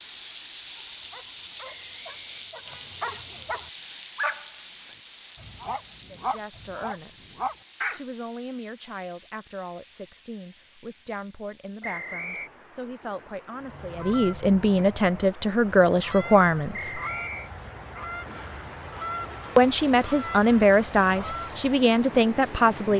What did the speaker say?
The jester Ernest. She was only a mere child, after all, at 16, with Downport in the background, so he felt quite honestly at ease in being attentive to her girlish requirements. When she met his unembarrassed eyes, she began to think that possibly